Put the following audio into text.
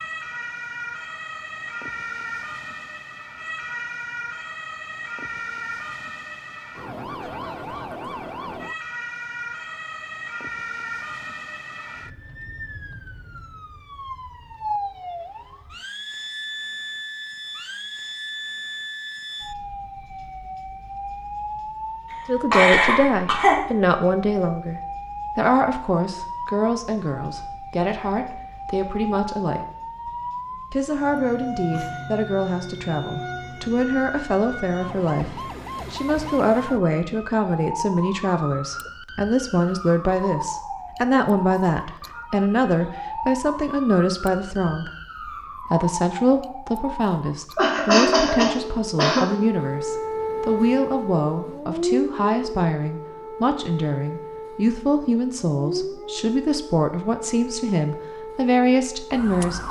Till the day that you die, and not one day longer. There are, of course, girls and girls, yet at heart, they are pretty much alike. 'Tis a hard road indeed that a girl has to travel, to win her a fellow-farer for life. She must go out of her way to accommodate so many travelers, and this one is lured by this, and that one by that, and another by something unnoticed by the throng. At the central, the profoundest, the most pretentious puzzle of the universe, the wheel of woe of two high-aspiring, much-enduring, youthful human souls should be the sport of what seems to him the veriest and merest